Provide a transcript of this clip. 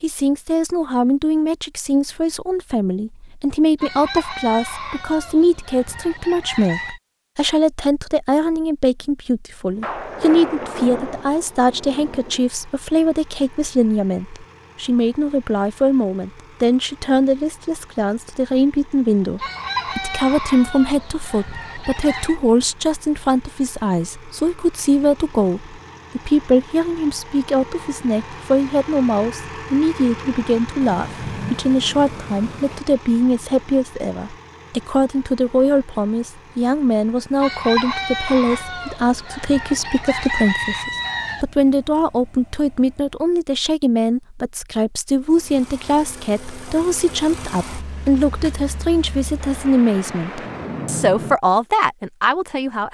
He thinks there is no harm in doing magic things for his own family, and he made me out of glass because the meat cats drink too much milk. I shall attend to the ironing and baking beautifully. You needn't fear that I'll starch the handkerchiefs or flavor the cake with lineament." She made no reply for a moment. Then she turned a listless glance to the rain-beaten window. It covered him from head to foot, but had 2 holes just in front of his eyes, so he could see where to go. The people, hearing him speak out of his neck, for he had no mouth, immediately began to laugh, which in a short time led to their being as happy as ever. According to the royal promise, the young man was now called into the palace and asked to take his pick of the princesses. But when the door opened to admit not only the Shaggy Man, but Scraps, the Woozy and the Glass Cat, Dorothy jumped up and looked at her strange visitors in amazement. "So for all of that, and I will tell you how